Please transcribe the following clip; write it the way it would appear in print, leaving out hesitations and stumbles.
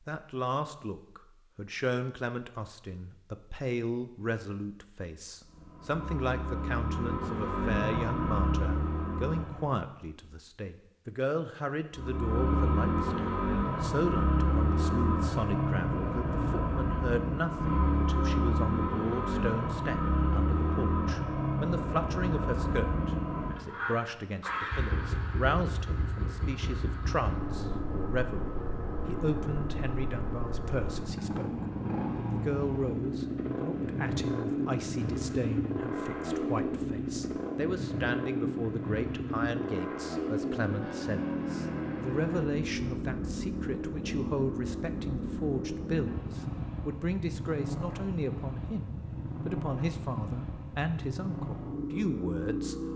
That last look had shown Clement Austin a pale, resolute face, something like the countenance of a fair young martyr going quietly to the stake. The girl hurried to the door with a light step, so light upon the smooth, solid gravel that the footman heard nothing until she was on the broad stone step under the porch, when the fluttering of her skirt, as it brushed against the pillars, roused him from a species of trance or reverie. He opened Henry Dunbar's purse as he spoke, but the girl rose and looked at him with icy disdain in her fixed white face. They were standing before the great iron gates as Clement said this. The revelation of that secret which you hold respecting the forged bills would bring disgrace not only upon him, but upon his father and his uncle. Few words,